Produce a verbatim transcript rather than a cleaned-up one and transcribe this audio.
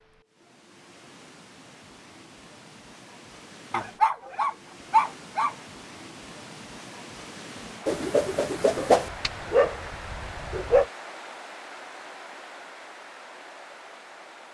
(no speech)